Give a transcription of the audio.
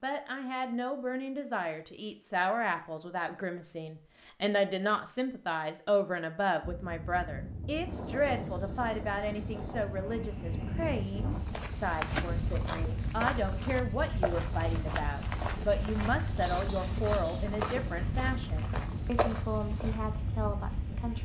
But I had no burning desire to eat sour apples without grimacing, and I did not sympathize over and above with my brother. "It's dreadful to fight about anything so religious as praying," sighed poor Cicely. "I don't care what you are fighting about, but you must settle your quarrel in a different fashion." Some poems he had to tell about his country.